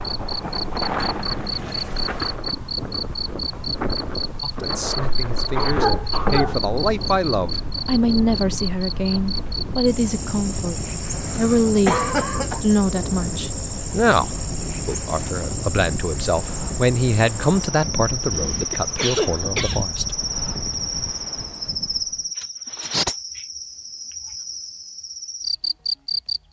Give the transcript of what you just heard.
Often snapping his fingers and heading for the life I love. I might never see her again, but it is a comfort, a relief to know that much. Now, quoth Arthur à Bland to himself, when he had come to that part of the road that cut through a corner of the forest.